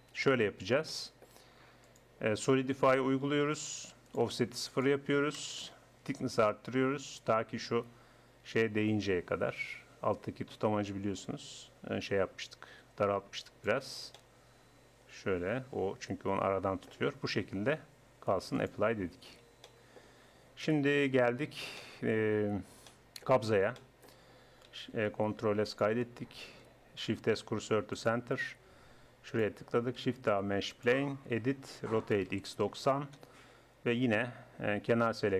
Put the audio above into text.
Şöyle yapacağız. Solidify'ı uyguluyoruz. Offset'i 0 yapıyoruz. Thickness'ı arttırıyoruz. Ta ki şu şeye değinceye kadar. Alttaki tutamacı biliyorsunuz. Şey yapmıştık. Daraltmıştık biraz. Şöyle. O çünkü onu aradan tutuyor. Bu şekilde kalsın. Apply dedik. Şimdi geldik kabzaya. Ctrl S kaydettik. Shift S Cursor to Center. Şuraya tıkladık. Shift A Mesh Plane. Edit. Rotate X90. Ve yine kenar select